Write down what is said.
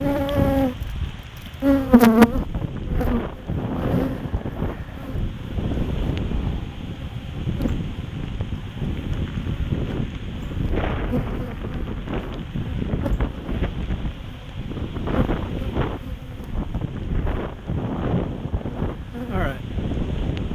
(no speech)